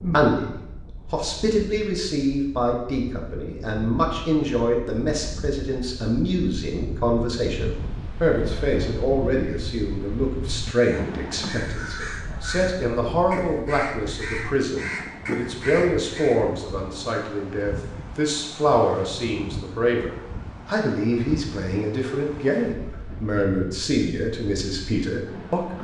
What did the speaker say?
Mandy, hospitably received by D Company and much enjoyed the mess president's amusing conversation. Herbert's face had already assumed a look of strained expectancy. Set in the horrible blackness of the prison, with its various forms of unsightly death, this flower seems the braver. I believe he's playing a different game, murmured Celia to Mrs. Peter.